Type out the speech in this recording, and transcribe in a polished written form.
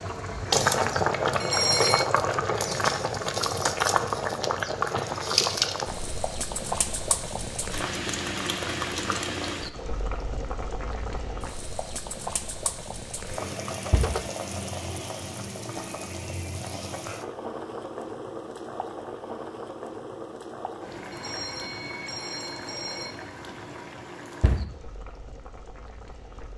(no speech)